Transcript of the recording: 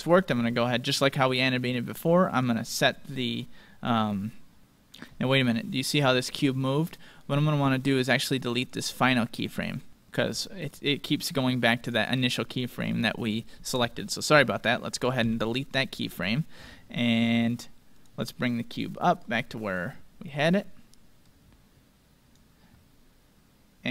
worked, I'm going to go ahead, just like how we animated before, I'm going to set the, now wait a minute, do you see how this cube moved? What I'm going to want to do is actually delete this final keyframe, because it keeps going back to that initial keyframe that we selected. So sorry about that. Let's go ahead and delete that keyframe, and let's bring the cube up back to where we had it.